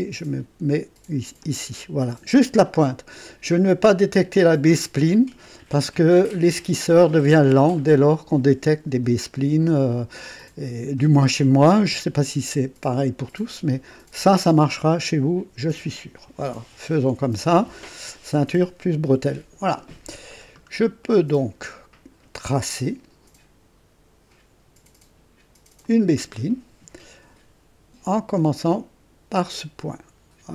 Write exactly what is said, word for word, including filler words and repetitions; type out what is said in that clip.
Je me mets ici, voilà, juste la pointe. Je ne vais pas détecter la B-spline parce que l'esquisseur devient lent dès lors qu'on détecte des B-splines, euh, et du moins chez moi. Je ne sais pas si c'est pareil pour tous, mais ça, ça marchera chez vous, je suis sûr. Voilà, faisons comme ça, ceinture plus bretelle. Voilà, je peux donc tracer une B-spline en commençant par ce point.